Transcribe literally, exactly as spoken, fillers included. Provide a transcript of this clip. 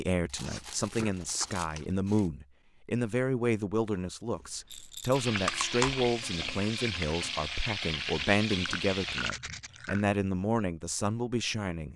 air tonight, something in the sky, in the moon, in the very way the wilderness looks, tells him that stray wolves in the plains and hills are packing or banding together tonight, and that in the morning the sun will be shining